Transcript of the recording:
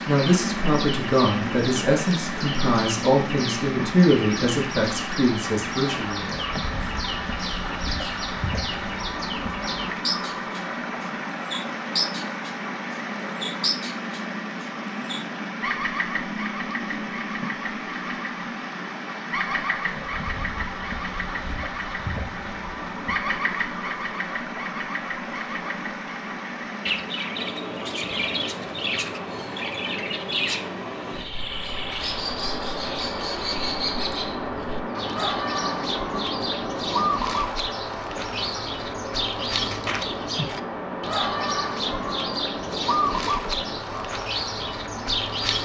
Now this is proper to God, that his essence comprise all things immaterially as effects pre-exist virtually in it.